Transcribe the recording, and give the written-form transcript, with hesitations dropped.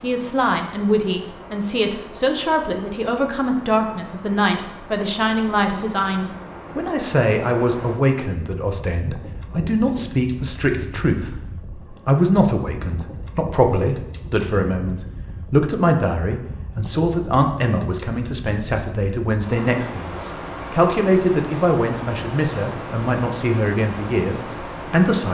He is sly and witty, and seeth so sharply that he overcometh darkness of the night by the shining light of his eyne. When I say I was awakened at Ostend, I do not speak the strict truth. I was not awakened, not properly, stood for a moment, looked at my diary, and saw that Aunt Emma was coming to spend Saturday to Wednesday next with us, calculated that if I went I should miss her and might not see her again for years, and decided